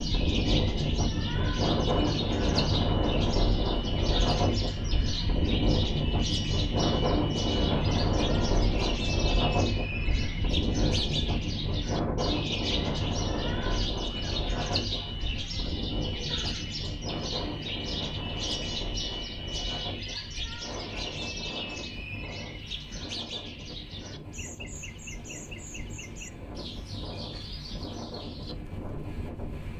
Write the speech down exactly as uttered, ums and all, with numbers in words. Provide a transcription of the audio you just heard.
(no speech)